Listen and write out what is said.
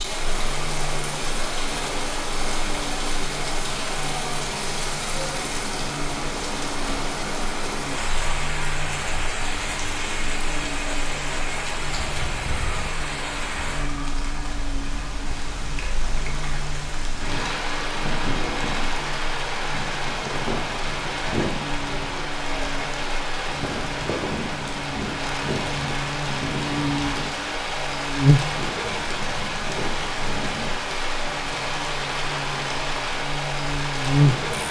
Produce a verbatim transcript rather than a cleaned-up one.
Mm-hmm.